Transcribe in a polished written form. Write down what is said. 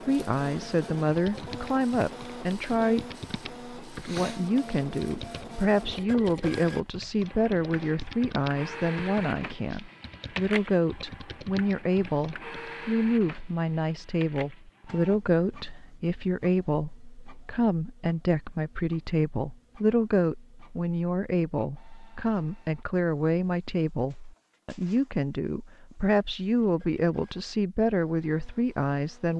"3 Eyes," said the mother, "climb up and try what you can do. Perhaps you will be able to see better with your 3 eyes than 1 eye can." "Little Goat, when you're able, remove my nice table. Little Goat, if you're able, come and deck my pretty table. Little Goat, when you're able, come and clear away my table. What you can do, perhaps you will be able to see better with your 3 eyes than